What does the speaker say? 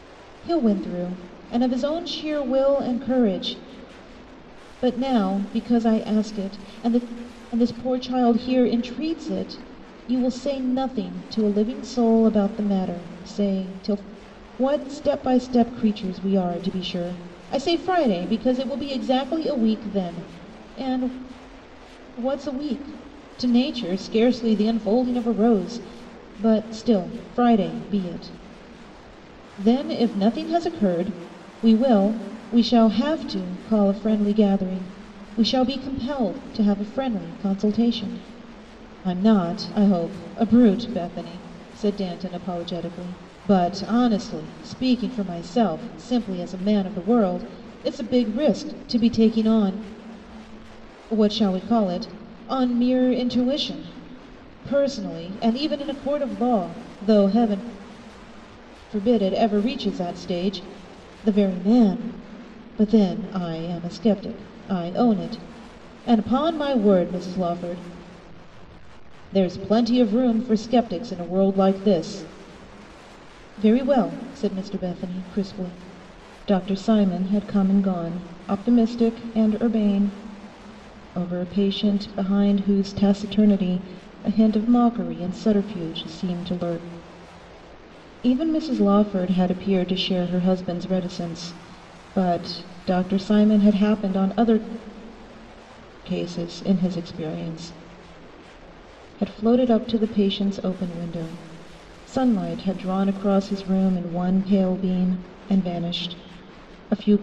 He'll win through, and of his own sheer will and courage. But now, because I ask it, and this poor child here entreats it, you will say nothing to a living soul about the matter, saying, till what step-by-step creatures we are, to be sure. I say Friday, because it will be exactly a week then. And what's a week? To nature, scarcely the unfolding of a rose. But still, Friday be it. Then, if nothing has occurred, we shall have to call a friendly gathering. We shall be compelled to have a friendly consultation. I'm not, I hope, a brute, Bethany, said Danton apologetically. But honestly, speaking for myself, simply as a man of the world, it's a big risk to be taking on, what shall we call it, on mere intuition. Personally, and even in a court of law, though heaven forbid it ever reaches that stage, the very man. But then I am a skeptic. I own it. And upon my word, Mrs. Lawford, there's plenty of room for skeptics in a world like this. Very well, said Mr. Bethany crisply. Dr. Simon had come and gone, optimistic and urbane, over a patient behind whose taciturnity a hint of mockery and subterfuge seemed to lurk. Even Mrs. Lawford had appeared to share her husband's reticence, but Dr. Simon had happened on other cases in his experience, had floated up to the patient's open window. Sunlight had drawn across his room in one pale beam and vanished. A few